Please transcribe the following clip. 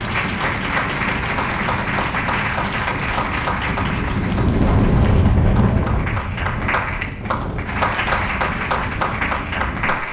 (no speech)